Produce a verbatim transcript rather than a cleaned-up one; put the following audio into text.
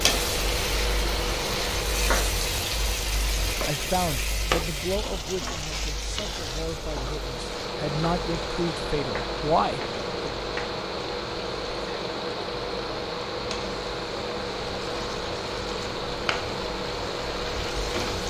I found that the blow of wisdom had been such a horrified witness had not yet proved fatal. Why?